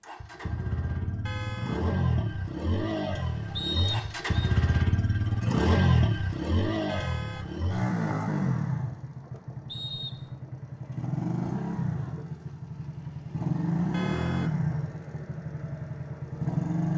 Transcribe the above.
(no speech)